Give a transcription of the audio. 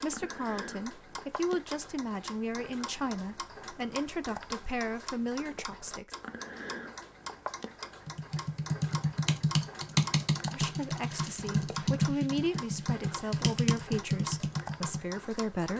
Mr. Carlton, if you will just imagine we are in China, and introduct a pair of familiar chopsticks, of ecstasy, which will immediately spread itself over your features. Was fear for their better?